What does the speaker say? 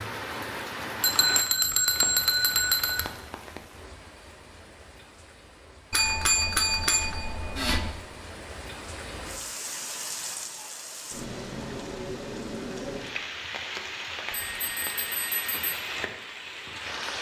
(no speech)